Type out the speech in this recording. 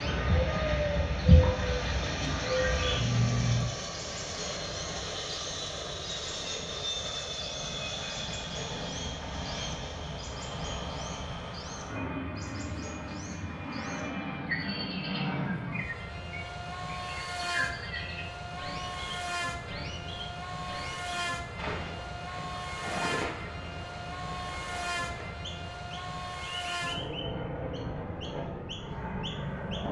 (no speech)